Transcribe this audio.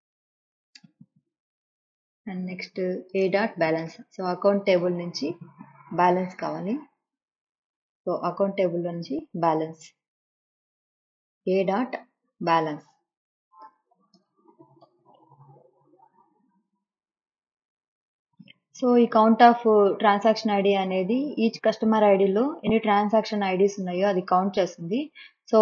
And next A dot balance. So account table నుంచి balance కావాలి. So account table నుంచి balance A dot balance. So ఈ count of transaction ID అనేది each customer ఐడిలో ఎన్ని transaction IDs ఉన్నాయో అది count చేస్తుంది.